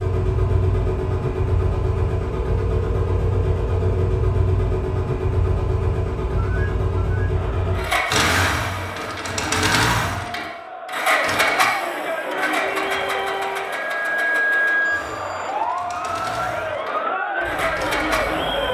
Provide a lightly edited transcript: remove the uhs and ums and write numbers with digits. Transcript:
(no speech)